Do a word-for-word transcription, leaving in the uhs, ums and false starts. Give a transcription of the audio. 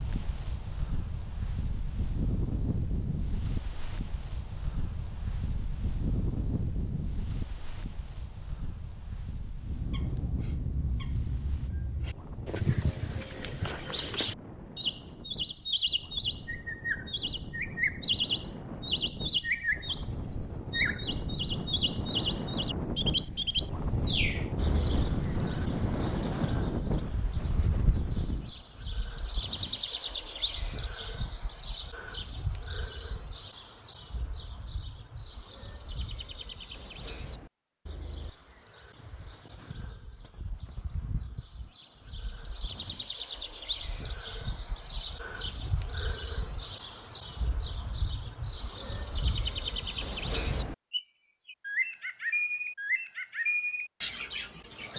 (no speech)